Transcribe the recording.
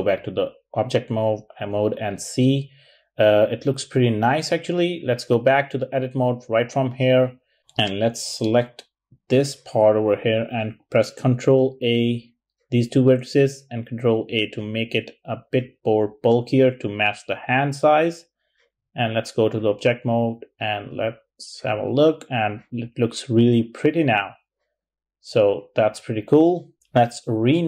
back to the object mode and see. It looks pretty nice actually. Let's go back to the edit mode right from here and let's select this part over here and press Ctrl A, these two vertices, and Ctrl A to make it a bit more bulkier to match the hand size. And let's go to the object mode and let's have a look, and it looks really pretty now. So that's pretty cool. Let's rename